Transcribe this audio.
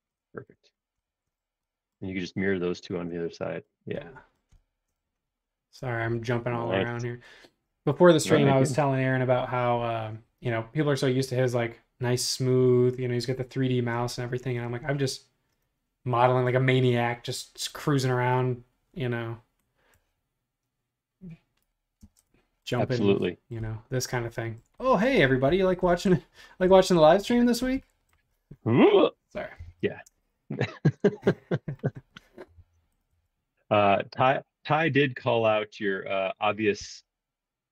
Perfect. And you can just mirror those two on the other side. Yeah. Sorry, I'm jumping all around here. Before the stream, I was telling Aaron about how, you know, people are so used to his like nice, smooth, you know, he's got the 3D mouse and everything. And I'm like, I'm just modeling like a maniac, just cruising around, you know, jumping, absolutely, you know, this kind of thing. Oh, hey everybody, you like watching the live stream this week? Sorry. Yeah. Ty did call out your obvious